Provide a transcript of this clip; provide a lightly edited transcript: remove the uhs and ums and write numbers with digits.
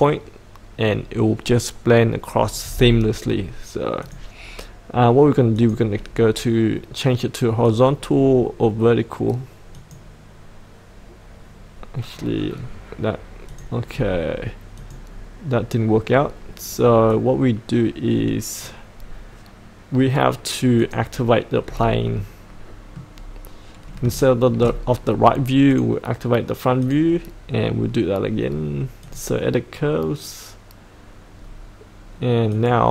point, and it will just blend across seamlessly. So what we're going to do, we're going to go to change it to horizontal or vertical. Actually, that didn't work out. So what we do is we have to activate the plane. Instead of the right view, we'll activate the front view, and we'll do that again. So edit curves, and now